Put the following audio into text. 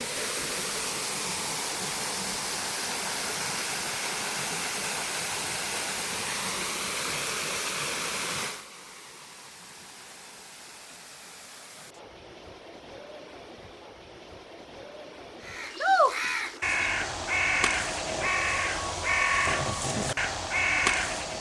(no speech)